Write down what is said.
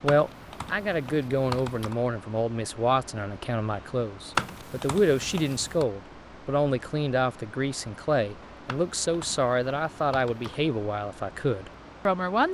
Well, I got a good going over in the morning from old Miss Watson on account of my clothes. But the widow, she didn't scold, but only cleaned off the grease and clay, and looked so sorry that I thought I would behave a while if I could. From her one